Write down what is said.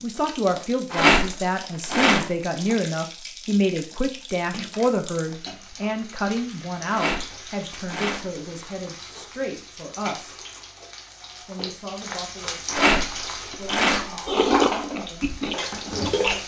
We saw through our field glasses that as soon as they got near enough he made a quick dash for the herd, and cutting one out, had turned it so it was headed straight for us. When we saw the buffalo start, Joe and I